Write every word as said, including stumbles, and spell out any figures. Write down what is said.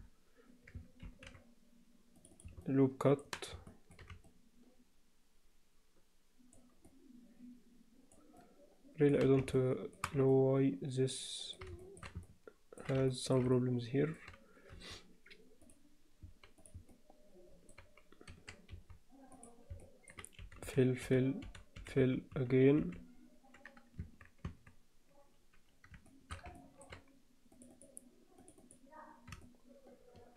لوب كات really I don't know why this has some problems here. fill fill fill again.